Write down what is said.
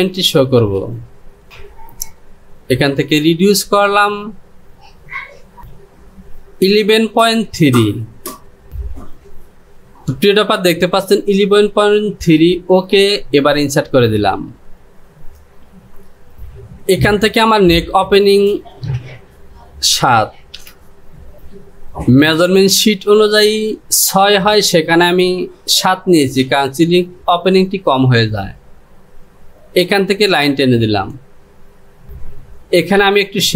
Entry show করব। এখান থেকে রিডিউস করলাম 11.3। প্রিয় টপার দেখতে পাচ্ছেন 11.3 ওকে। এবার ইনসার্ট করে দিলাম। এখান থেকে আমার নেক ওপেনিং 7, মেজারমেন্ট শিট অনুযায়ী 6 হয়, সেখানে আমি 7 নিয়েছি কারণ সিলিং ওপেনিংটি কম হয়ে যায়। এখান থেকে লাইন টেনে দিলাম। এখানে আমি একটু